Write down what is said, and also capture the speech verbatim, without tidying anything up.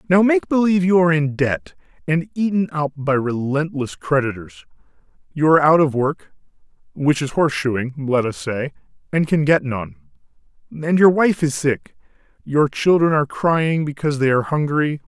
Now make believe you are in debt and eaten out by relentless creditors. You are out of work, which is horseshoeing, let us say, and can get none. And your wife is sick. Your children are crying because they are hungry,